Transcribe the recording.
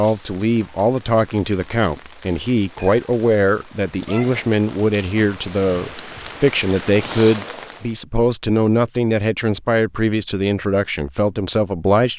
to leave all the talking to the Count, and he, quite aware that the Englishmen would adhere to the fiction that they could be supposed to know nothing that had transpired previous to the introduction, felt himself obliged